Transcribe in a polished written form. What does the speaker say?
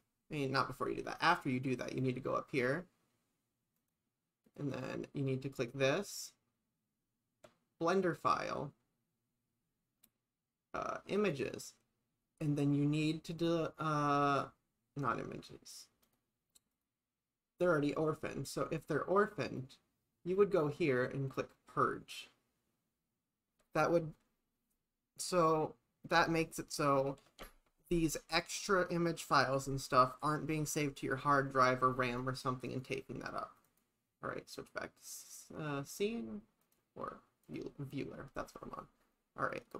I mean, not before you do that. After you do that, you need to go up here. And then you need to click this. Blender file. Images. And then you need to do, not images. They're already orphaned. So if they're orphaned, you would go here and click purge. That makes it so these extra image files and stuff aren't being saved to your hard drive or RAM or something and taking that up. All right, switch back to scene or viewer. That's what I'm on. All right, go